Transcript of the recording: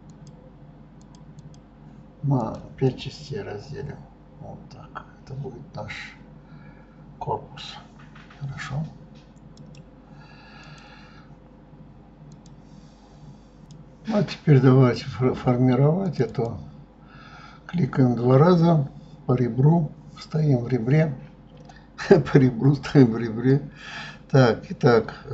На 5 частей разделим. Вот так. Это будет наш корпус. Хорошо. А теперь давайте формировать это. Кликаем 2 раза по ребру. Стоим в ребре. По ребру стоим в ребре. Так, итак.